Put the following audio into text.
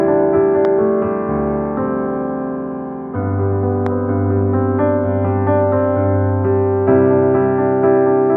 (no speech)